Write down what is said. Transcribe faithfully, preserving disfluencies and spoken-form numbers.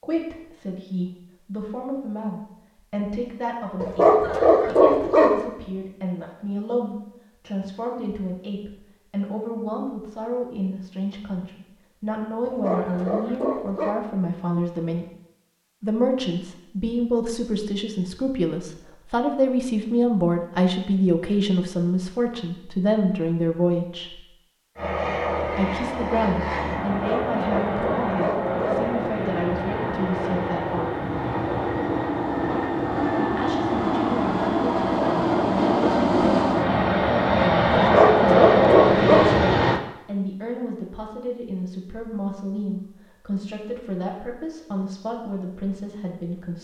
"Quit," said he, "the form of a man, and take that of an ape." He instantly disappeared and left me alone, transformed into an ape, and overwhelmed with sorrow in a strange country, not knowing whether I lived near or far from my father's dominion. The merchants, being both superstitious and scrupulous, thought if they received me on board I should be the occasion of some misfortune to them during their voyage. I kissed the ground, and laid my hand upon my head, signified that I was ready to receive that honor. The ashes of the junior were and the urn was deposited in a superb mausoleum, constructed for that purpose on the spot where the princess had been conceived.